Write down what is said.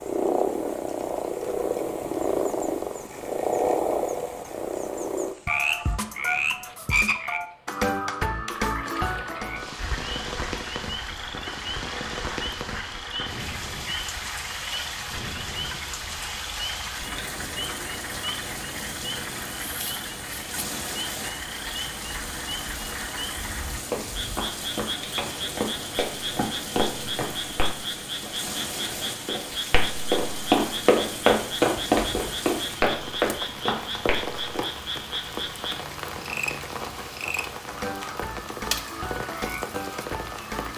(no speech)